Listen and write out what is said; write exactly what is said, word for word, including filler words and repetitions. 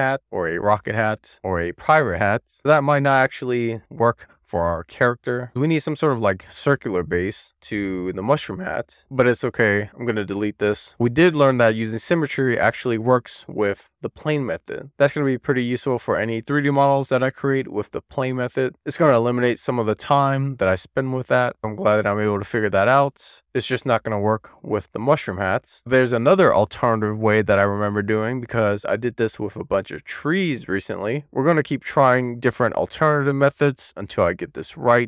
hat or a rocket hat or a pirate hat. That might not actually work for our character. We need some sort of like circular base to the mushroom hat, but it's okay. I'm going to delete this. We did learn that using symmetry actually works with the plane method. That's going to be pretty useful for any three D models that I create with the plane method. It's going to eliminate some of the time that I spend with that. I'm glad that I'm able to figure that out. It's just not going to work with the mushroom hats. There's another alternative way that I remember doing because I did this with a bunch of trees recently. We're going to keep trying different alternative methods until I get this right.